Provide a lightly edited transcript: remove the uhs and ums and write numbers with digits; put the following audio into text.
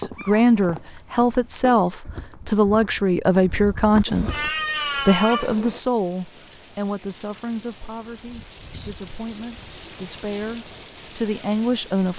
vast, grandeur, health itself, to the luxury of a pure conscience, the health of the soul, and what the sufferings of poverty, disappointment, despair, to the anguish of an